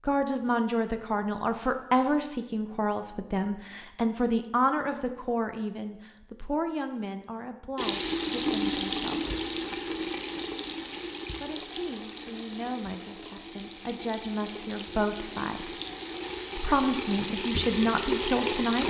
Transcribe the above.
Guards of Monsieur the Cardinal are forever seeking quarrels with them, and for the honor of the corps even, the poor young men are obliged to defend themselves. But it seems, for you know, my dear Captain, a judge must hear both sides. Promise me, if you should not be killed tonight,